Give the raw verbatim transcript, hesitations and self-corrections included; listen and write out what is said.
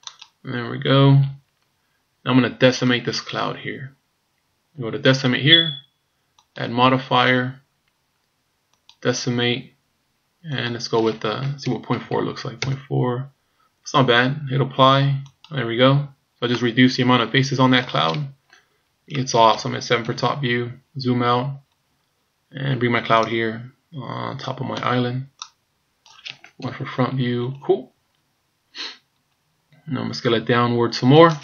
There we go. Now I'm going to decimate this cloud here. Go to decimate here, add modifier, decimate, and let's go with uh, see what zero point four looks like. zero point four. It's not bad. Hit apply. There we go. So I just reduce the amount of faces on that cloud. It's awesome. It's seven per top view. Zoom out and bring my cloud here on top of my island. One for front view. Cool. Now I'm gonna scale it downward some more.